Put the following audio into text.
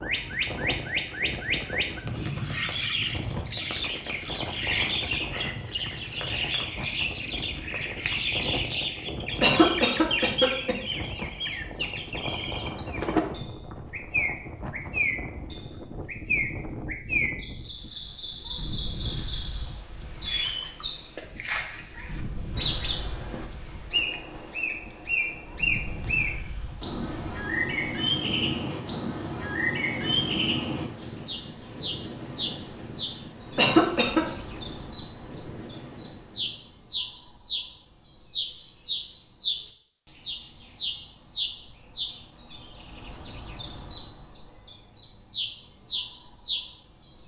(no speech)